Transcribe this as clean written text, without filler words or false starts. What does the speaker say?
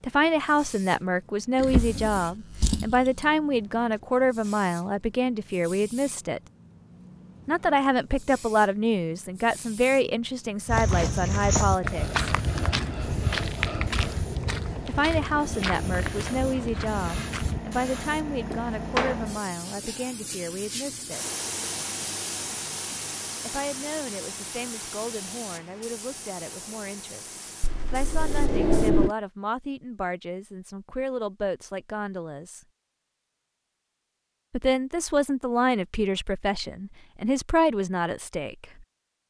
To find a house in that murk was no easy job, and by the time we had gone a quarter of a mile, I began to fear we had missed it. Not that I haven't picked up a lot of news and got some very interesting sidelights on high politics. To find a house in that murk was no easy job, and by the time we had gone a quarter of a mile, I began to fear we had missed it. If I had known it was the famous Golden Horn, I would have looked at it with more interest. But I saw nothing save a lot of moth-eaten barges and some queer little boats like gondolas. But then, this wasn't the line of Peter's profession, and his pride was not at stake.